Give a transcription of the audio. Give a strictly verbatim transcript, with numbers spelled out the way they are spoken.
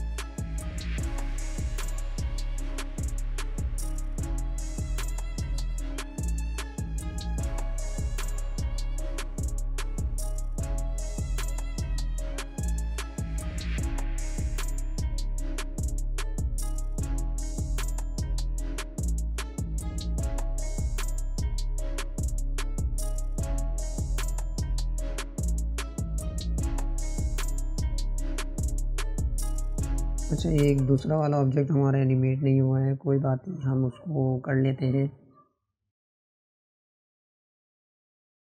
अच्छा, एक दूसरा वाला ऑब्जेक्ट हमारा एनिमेट नहीं हुआ है, कोई बात नहीं, हम उसको कर लेते हैं।